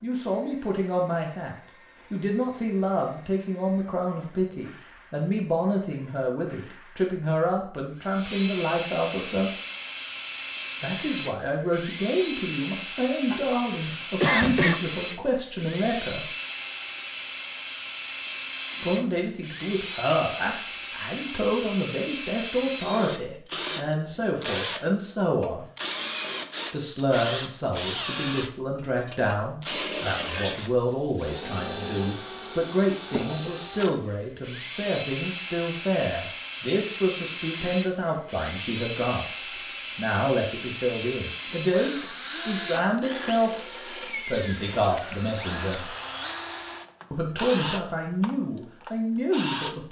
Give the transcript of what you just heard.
You saw me putting on my hat. You did not see Love taking on the crown of pity, and me bonneting her with it, tripping her up and trampling the life out of her. That is why I wrote again to you, my own darling, a pleasant little questioning letter. Couldn't anything to do with her. I'm told on the very best authority, and so forth, and so on. To slur and sully, to belittle and drag down, that was what the world always tried to do. But great things were still great, and fair things still fair. This was the stupendous outline she had got. Now let it be filled in. The ghost, the brand itself, presently gasped the messenger. Who had torn it up, I knew that the